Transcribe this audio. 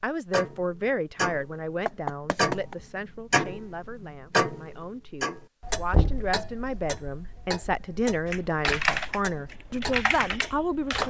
I was therefore very tired when I went down, lit the central chain-lever lamp in my own tube, washed and dressed in my bedroom, and sat to dinner in the dining hall corner. Until then, I will be responsible.